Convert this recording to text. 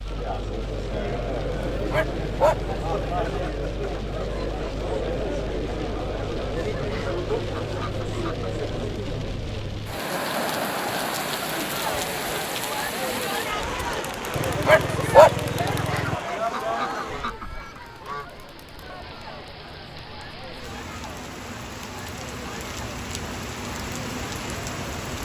(no speech)